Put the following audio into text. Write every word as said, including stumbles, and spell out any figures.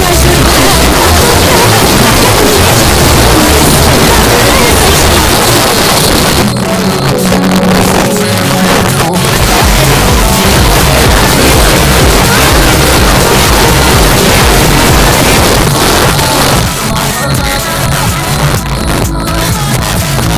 (no speech)